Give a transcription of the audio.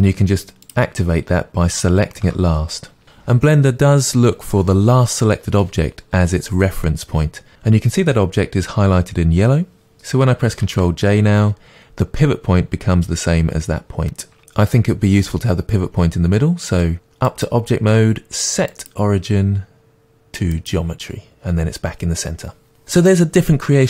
You can just activate that by selecting it last. And Blender does look for the last selected object as its reference point. And you can see that object is highlighted in yellow. So when I press Ctrl J now, the pivot point becomes the same as that point. I think it would be useful to have the pivot point in the middle. So up to object mode, set origin to geometry, and then it's back in the center. So there's a different creation